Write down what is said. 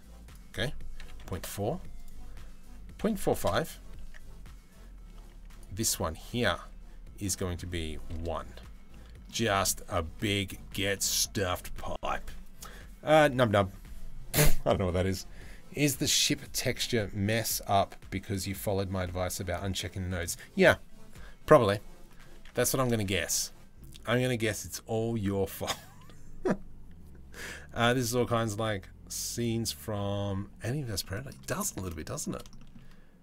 Okay, 0.4, 0.45. This one here is going to be 1. Just a big get stuffed pipe. Nub nub. I don't know what that is. Is the ship texture mess up because you followed my advice about unchecking the nodes? Yeah, probably. That's what I'm going to guess. I'm going to guess it's all your fault. This is all kinds of like scenes from Alien vs Predator. It does a little bit, doesn't it?